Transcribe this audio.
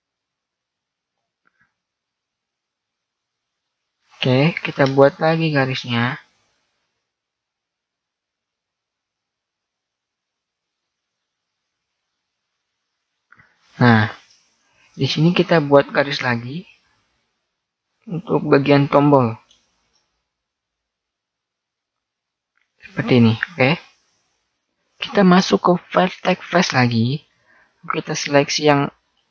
Oke, kita buat lagi garisnya. Nah, di sini kita buat garis lagi untuk bagian tombol. Seperti ini, oke. Kita masuk ke file text face lagi. Kita seleksi yang